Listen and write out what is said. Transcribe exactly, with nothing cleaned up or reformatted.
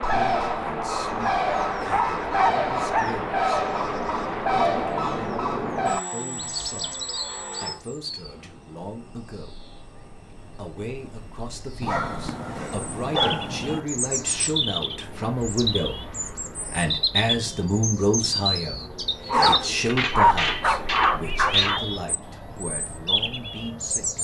First heard long ago. Away across the fields, a bright and cheery light shone out from a window, and as the moon rose higher, it showed the house which held the light who had long been sick.